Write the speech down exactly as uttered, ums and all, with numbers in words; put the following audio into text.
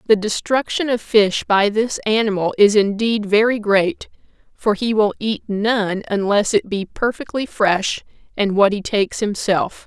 The destruction of fish by this animal is indeed very great, for he will eat none unless it be perfectly fresh, and what he takes himself.